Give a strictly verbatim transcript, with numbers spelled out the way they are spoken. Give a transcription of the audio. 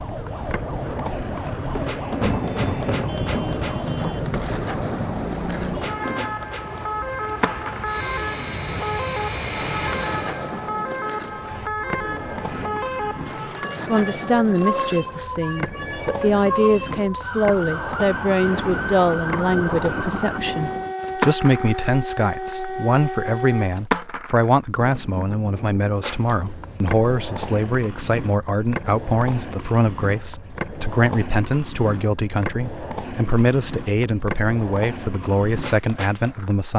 To understand the mystery of the scene, but the ideas came slowly, for their brains were dull and languid of perception. Just make me ten scythes, one for every man, for I want the grass mown in one of my meadows tomorrow. And horrors of slavery excite more ardent outpourings of the throne of grace, to grant repentance to our guilty country, and permit us to aid in preparing the way for the glorious second advent of the Messiah.